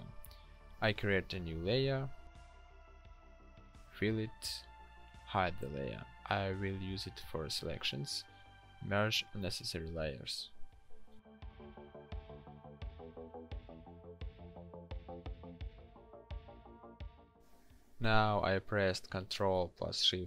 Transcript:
I create a new layer, fill it, hide the layer. I will use it for selections, merge unnecessary layers. Now I pressed Ctrl+Shift+